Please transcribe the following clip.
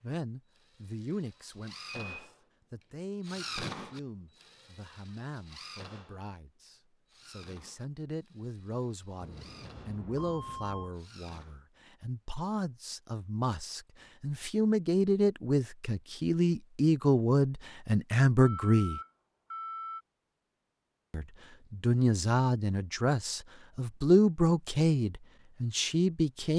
Then the eunuchs went forth, that they might perfume the hammam for the brides. So they scented it with rose water, and willow flower water, and pods of musk, and fumigated it with kakili eaglewood and ambergris. Dunyazad in a dress of blue brocade, and she became